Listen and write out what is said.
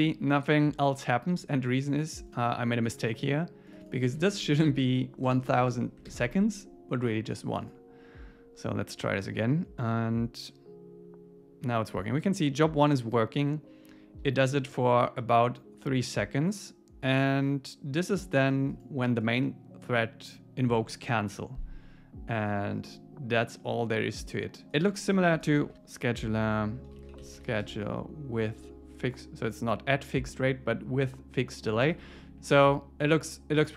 nothing else happens, and the reason is I made a mistake here, because this shouldn't be 1000 seconds, but really just 1. So let's try this again, and now it's working. We can see job 1 is working. It does it for about 3 seconds, and this is then when the main thread invokes cancel, and that's all there is to it. It looks similar to scheduler schedule with fixed, so it's not at fixed rate but with fixed delay. So it looks